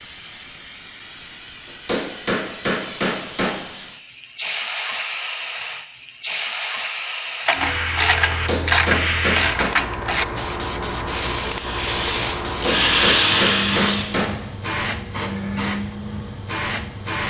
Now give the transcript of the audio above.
(no speech)